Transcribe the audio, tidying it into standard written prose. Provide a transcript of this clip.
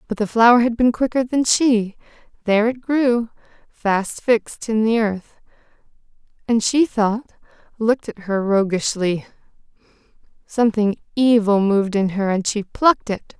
But the flower had been quicker than she. There it grew, fast fixed in the earth. And she looked at her roguishly. Something evil moved in her, and she plucked it.